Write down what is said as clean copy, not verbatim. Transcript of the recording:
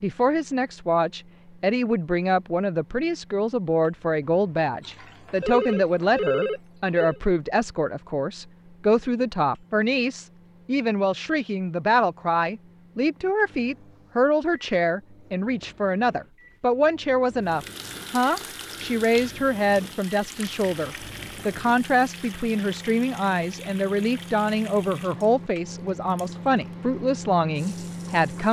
Before his next watch, Eddie would bring up one of the prettiest girls aboard for a gold badge, the token that would let her, under approved escort of course, go through the top. Bernice, even while shrieking the battle cry, leaped to her feet, hurdled her chair, and reached for another. But one chair was enough. Huh? She raised her head from Destin's shoulder. The contrast between her streaming eyes and the relief dawning over her whole face was almost funny. Fruitless longing had come